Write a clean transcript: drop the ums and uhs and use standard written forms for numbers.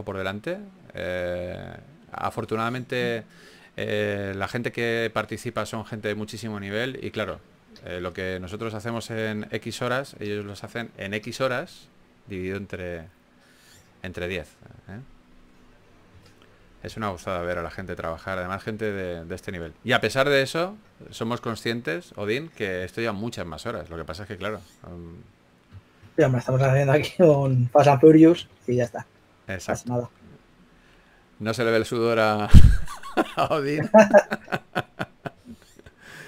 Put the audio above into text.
por delante. Afortunadamente la gente que participa son gente de muchísimo nivel y claro, lo que nosotros hacemos en X horas, ellos los hacen en X horas dividido entre 10. Es una gozada ver a la gente trabajar, además gente de este nivel. Y a pesar de eso, somos conscientes, Odín, que esto lleva muchas más horas. Lo que pasa es que, claro... Sí, hombre, estamos haciendo aquí un Fast and Furious y ya está. Exacto. No pasa nada. No se le ve el sudor a Odín.